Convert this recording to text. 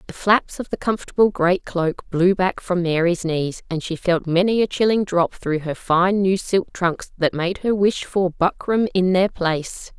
The flaps of the comfortable greatcoat blew back from Mary's knees, and she felt many a chilling drop through her fine new silk trunks that made her wish for buckram in their place.